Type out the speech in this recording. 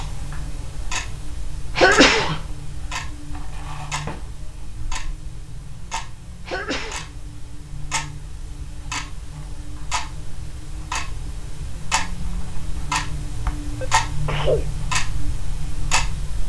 (no speech)